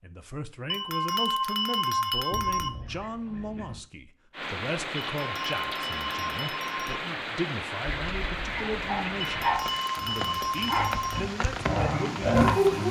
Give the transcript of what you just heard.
In the first rank was a most tremendous bull named John Molosky. The rest were called Jacks in general, but not dignified by any particular denomination. Under my feet, and in the next bed would be